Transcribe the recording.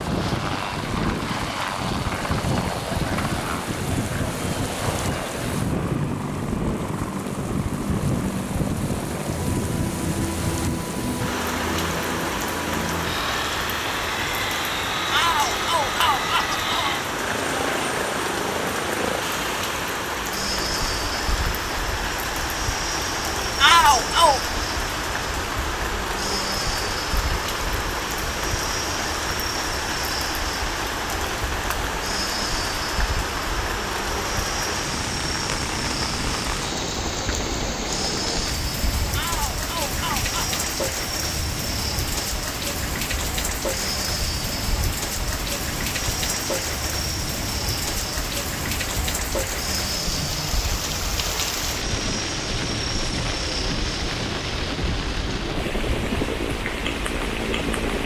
(no speech)